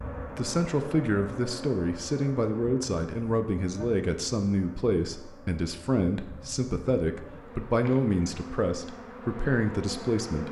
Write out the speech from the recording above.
The central figure of this story, sitting by the roadside and rubbing his leg at some new place, and his friend, sympathetic, but by no means depressed, repairing the displacement.